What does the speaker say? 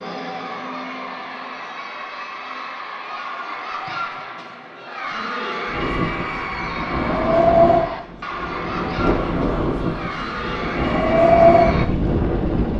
(no speech)